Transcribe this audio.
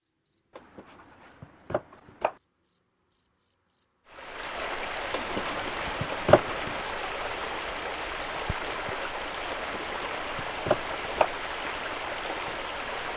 (no speech)